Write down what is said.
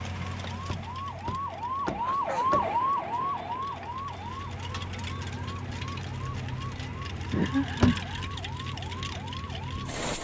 (no speech)